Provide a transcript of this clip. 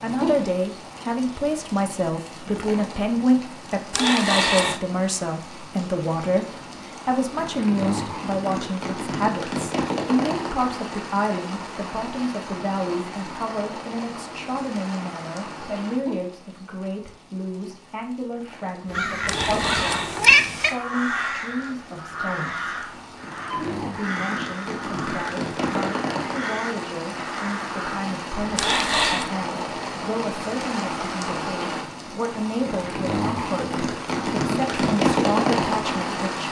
Another day, having placed myself between a penguin, a Pinodicus demersa, and the water, I was much amused by watching its habits. In many parts of the island, the bottoms of the valleys are covered in an extraordinary manner by myriads of great, loose, angular fragments of the substance, forming streams of stones. These have been mentioned and studied by every voyager since the time of Copernicus, and, though a certain distance in the cave, were unable to account for it, except from the strong attachment which